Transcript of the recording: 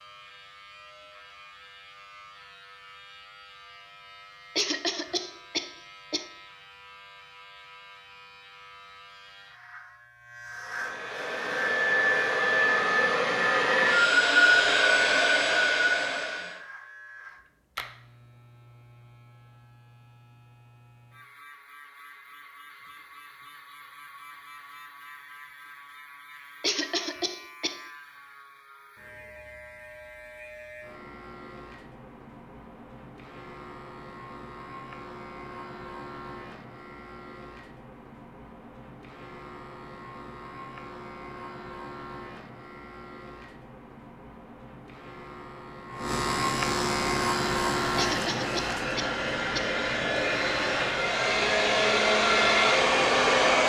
(no speech)